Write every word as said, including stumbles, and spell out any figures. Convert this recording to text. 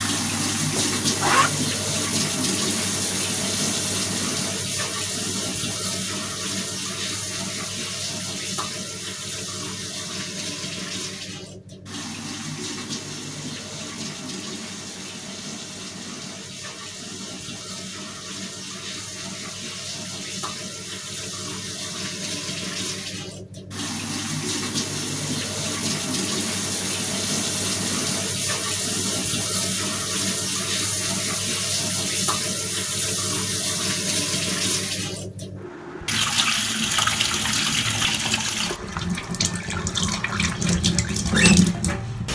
(no speech)